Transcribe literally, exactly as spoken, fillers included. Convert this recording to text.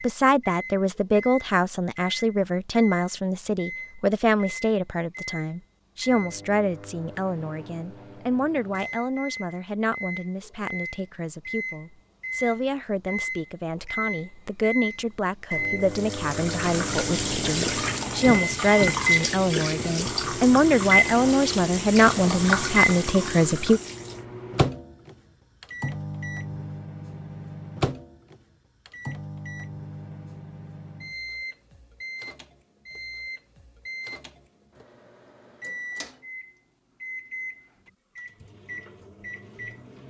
Beside that, there was the big old house on the Ashley River, ten miles from the city, where the family stayed a part of the time. She almost dreaded seeing Eleanor again, and wondered why Eleanor's mother had not wanted Miss Patton to take her as a pupil. Sylvia heard them speak of Aunt Connie, the good-natured black cook who lived in a cabin behind the Fulton's kitchen. She almost dreaded seeing Eleanor again, and wondered why Eleanor's mother had not wanted Miss Patton to take her as a pupil.